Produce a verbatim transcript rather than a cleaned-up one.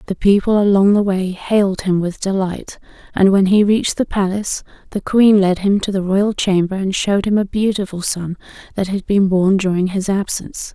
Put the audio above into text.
The people along the way hailed him with delight, and when he reached the palace, the queen led him to the royal chamber and showed him a beautiful son that had been born during his absence.